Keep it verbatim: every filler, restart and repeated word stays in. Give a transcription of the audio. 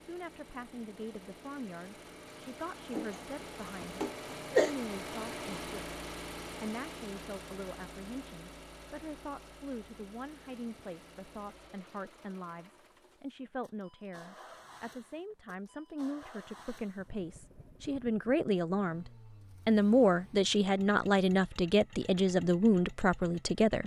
Soon after passing the gate of the farmyard, she thought she heard steps behind her, seemingly soft and swift, and naturally felt a little apprehension. But her thoughts flew to the one hiding place for thoughts and hearts and lives, and she felt no terror. At the same time, something moved her to quicken her pace. She had been greatly alarmed, and the more that she had not light enough to get the edges of the wound properly together.